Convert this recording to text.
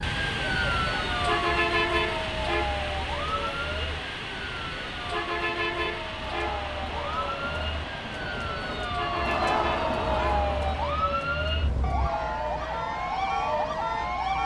(no speech)